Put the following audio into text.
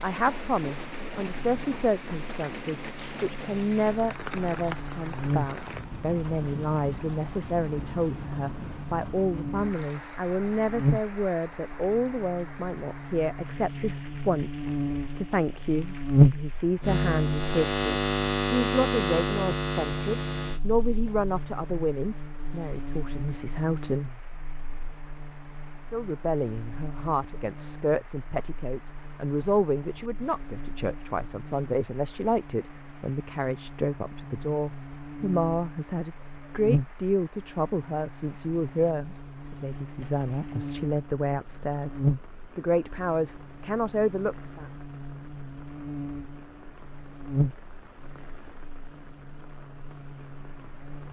I have promised, under certain circumstances, which can never come about. Very many lies were necessarily told to her by all the family. I will never say a word that all the world might not hear, except this once, to thank you. And he seized her hand and kissed it. He is not a rogue nor eccentric, nor will he run after other women. Mary thought of Mrs. Houghton. Still rebelling in her heart against skirts and petticoats, and resolving that she would not go to church twice on Sundays unless she liked it, when the carriage drove up to the door. "Mamma has had a great deal to trouble her since you were here," said Lady Susanna, as she led the way upstairs. "The great powers cannot overlook the fact."